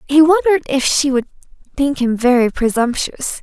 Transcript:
He wondered if she would think him very presumptuous.